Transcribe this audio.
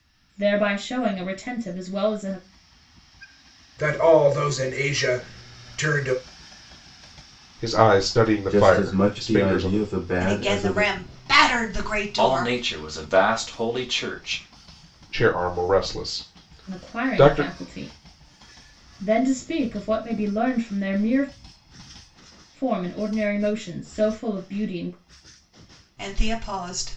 thereby showing a retentive as well as a... that all those in Asia turned to... His eyes studying the fire. Just as much the idea of the bad and again the ram battered the great door. All nature was a vast holy church. Chair arm were restless. An acquiring faculty. Then to speak of what may be learned from their mere form and ordinary motions, so full of beauty and... Anthea paused.